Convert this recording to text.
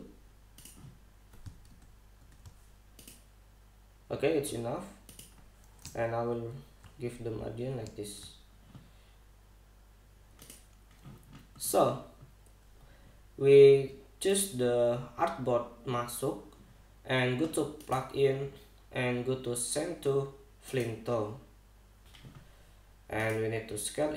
Okay, it's enough, and I will give them again like this. So we choose the artboard masuk and go to plugin and go to send to Flinto, and we need to scale